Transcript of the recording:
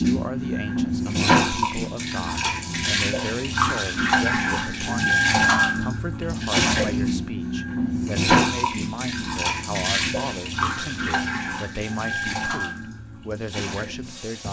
You are the ancients among the people of God, and their very souls resteth upon you. Comfort their hearts by your speech, that they may be mindful how our fathers were tempted, that they might be proved, whether they worshipped their God.